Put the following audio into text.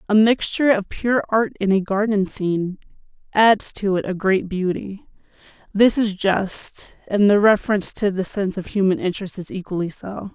A mixture of pure art in a garden scene adds to it a great beauty. This is just, and the reference to the sense of human interest is equally so.